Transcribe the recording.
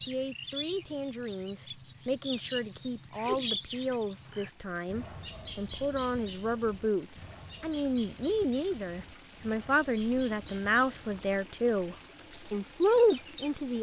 He ate 3 tangerines, making sure to keep all the peels this time, and put on his rubber boots. I mean, me neither. And my father knew that the mouse was there too, and flew into the